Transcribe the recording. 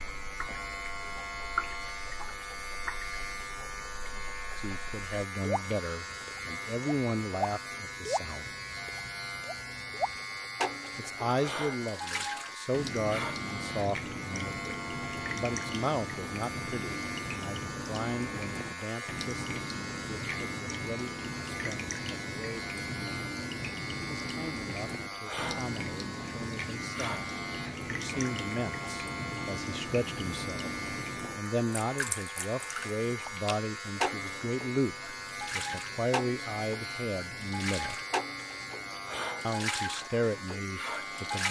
She could have done it better, and everyone laughed at the sound. Its eyes were lovely, so dark and soft and liquid, but its mouth was not pretty, and I could climb into the damp kisses which it was ready to dispense as the rose was young. It was kind enough to accommodate the owner himself, which seemed immense, as he stretched himself, and then nodded his rough, grayish body into the great loop with the fiery-eyed head in the middle, trying to stare at me with the